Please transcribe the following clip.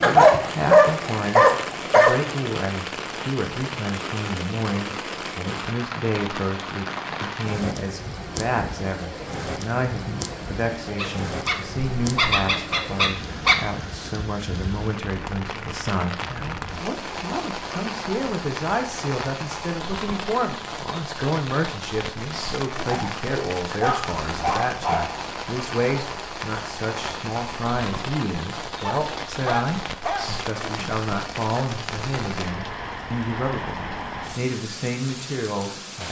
Half the time, the breakaway queue at 3 times came in the morning, and as soon as day approached it became as bad as ever. Now I could the vexation of seeing noon pass by without so much as a momentary glimpse of the sun. What comes here with his eyes sealed up instead of looking for him? It's going merchant ships make so plaguy careful of their spars at that time. Leastways, not such small fry as he is. Well, said I, I trust we shall not fall into him again. He was a rubber boat, made of the same material